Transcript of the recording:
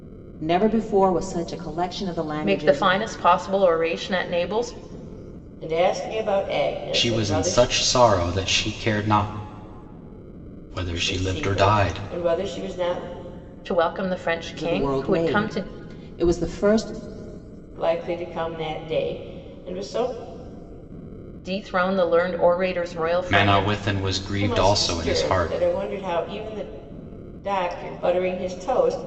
Never before was such a collection of the languages. Make the finest possible oration at Naples. And ask me about Agnes. She was in such sorrow that she cared not whether she lived or died. And whether she was not. To welcome the French king who would come to. It was the first likely to come that day, and was so. Dethrone the learned orator's royal friend. Manawyddan was grieved also in his heart. That I wondered how even the doctor, buttering his toast,